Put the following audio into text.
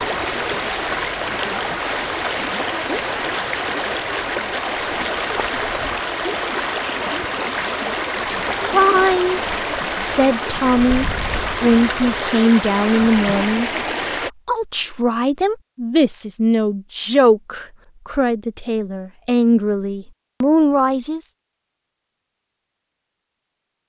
"Fine," said Tommy when he came down in the morning. "I'll try them." "This is no joke," cried the tailor angrily. "Moon rises."